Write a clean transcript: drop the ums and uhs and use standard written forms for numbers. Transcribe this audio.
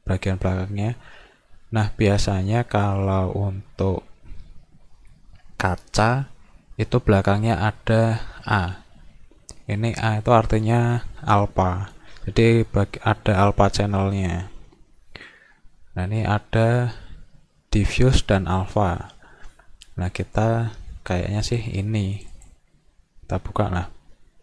bagian belakangnya. Nah, biasanya kalau untuk kaca itu belakangnya ada A. Ini A itu artinya alpha. Jadi ada alpha channelnya. Nah, ini ada diffuse dan alpha. Nah, kita kayaknya sih ini. Kita buka lah.